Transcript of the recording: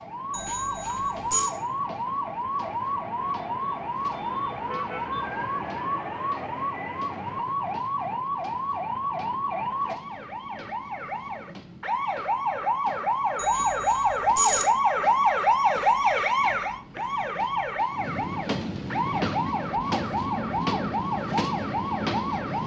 (no speech)